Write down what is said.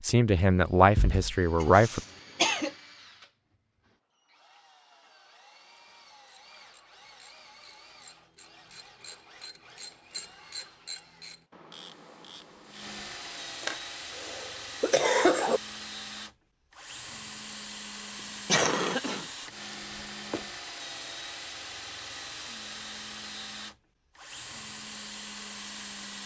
It seemed to him that life and history were rife with